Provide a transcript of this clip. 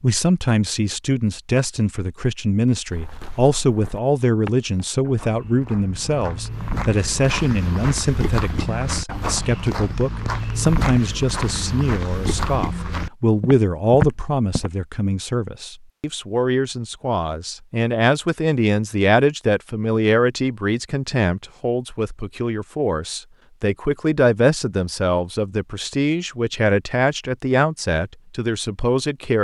We sometimes see students destined for the Christian ministry, also with all their religion so without root in themselves, that a session in an unsympathetic class, a skeptical book, sometimes just a sneer or a scoff, will wither all the promise of their coming service. Chiefs, warriors, and squaws, and as with Indians, the adage that familiarity breeds contempt holds with peculiar force. They quickly divested themselves of the prestige which had attached at the outset to their supposed character